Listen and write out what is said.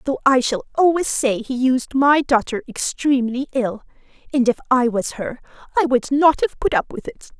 though I shall always say he used my daughter extremely ill, and if I was her, I would not have put up with it.